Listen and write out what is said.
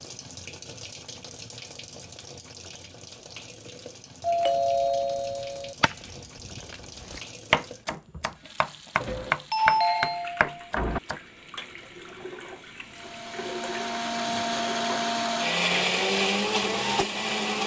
(no speech)